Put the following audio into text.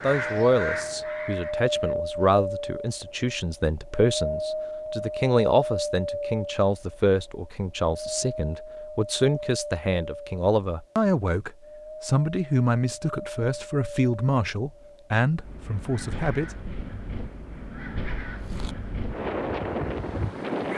Those royalists whose attachment was rather to institutions than to persons, to the kingly office than to King Charles I or King Charles II, would soon kiss the hand of King Oliver. I awoke, somebody whom I mistook at first for a field marshal, and, from force of habit,